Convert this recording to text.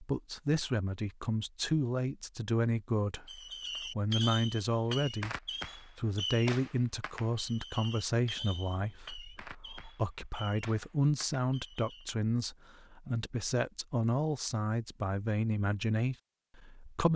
But this remedy comes too late to do any good, when the mind is already, through the daily intercourse and conversation of life, occupied with unsound doctrines and beset on all sides by vain imagination.